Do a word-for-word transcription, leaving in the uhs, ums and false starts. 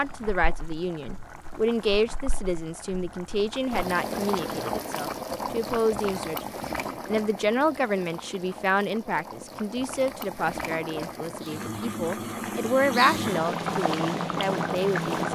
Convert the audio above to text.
to the rights of the Union, would engage the citizens to whom the contagion had not communicated itself to oppose the insurgents, and if the general government should be found in practice conducive to the prosperity and felicity of the people, it were irrational to believe that they would be